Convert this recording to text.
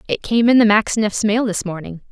It came in the MaxNF's mail this morning.